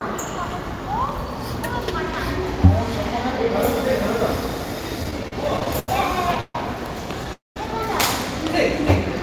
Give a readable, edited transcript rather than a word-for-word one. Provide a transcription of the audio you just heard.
(no speech)